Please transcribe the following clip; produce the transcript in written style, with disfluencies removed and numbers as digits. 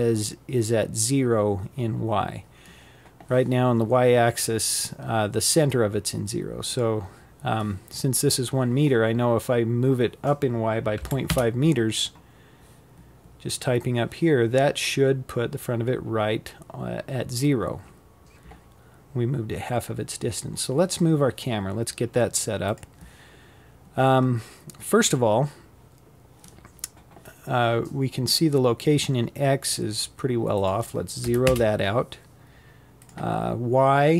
is at 0 in y. Right now on the y-axis, the center of it's in 0. So since this is 1 meter, I know if I move it up in y by 0.5 meters, just typing up here, that should put the front of it right at 0. We moved it half of its distance. So let's move our camera. Let's get that set up. First of all, we can see the location in X is pretty well off. Let's zero that out. Y